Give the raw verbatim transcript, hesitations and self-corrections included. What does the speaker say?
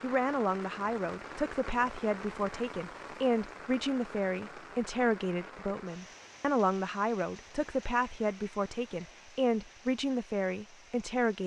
He ran along the high road, took the path he had before taken, and, reaching the ferry, interrogated the boatman. Ran along the high road, took the path he had before taken, and, reaching the ferry, interrogated